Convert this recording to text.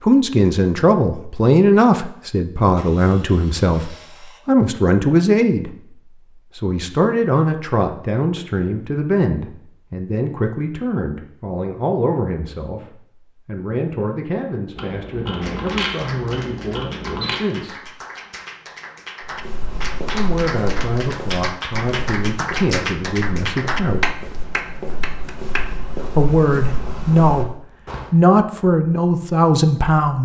"Coonskin's in trouble, plain enough," said Pod aloud to himself. "I must run to his aid." So he started on a trot downstream to the bend, and then quickly turned, falling all over himself, and ran toward the cabins faster than I ever saw him run before or since. Somewhere about 5 o'clock, Pod came into camp with a big mess of trout. "A word, no, not for no £1,000.